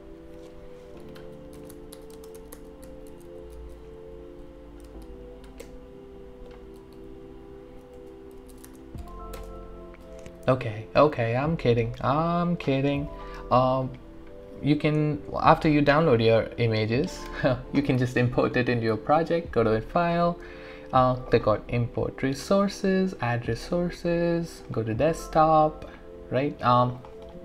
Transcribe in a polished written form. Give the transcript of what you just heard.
Okay, I'm kidding. You can, after you download your images, you can just import it into your project. Go to the file, click on import resources, add resources, go to desktop, right?